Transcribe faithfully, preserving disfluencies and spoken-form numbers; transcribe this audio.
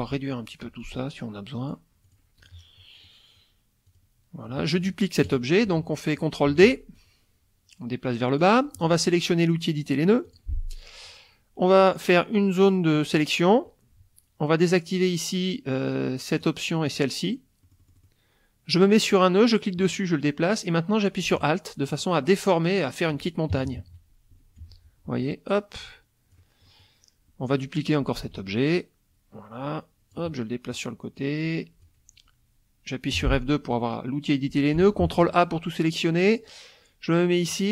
va réduire un petit peu tout ça si on a besoin. Voilà, je duplique cet objet, donc on fait contrôle D, on déplace vers le bas, on va sélectionner l'outil éditer les nœuds, on va faire une zone de sélection, on va désactiver ici euh, cette option et celle-ci, je me mets sur un nœud, je clique dessus, je le déplace, et maintenant j'appuie sur Alt de façon à déformer, à faire une petite montagne. Vous voyez, hop, on va dupliquer encore cet objet, voilà, hop, je le déplace sur le côté, j'appuie sur F deux pour avoir l'outil éditer les nœuds, contrôle A pour tout sélectionner, je me mets ici,